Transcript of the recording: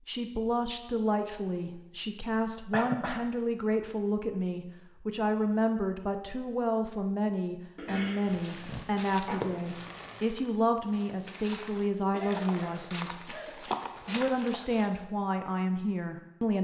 She blushed delightfully. She cast one tenderly grateful look at me, which I remembered but too well for many and after day. If you loved me as faithfully as I love you, I said, you would understand why I am here.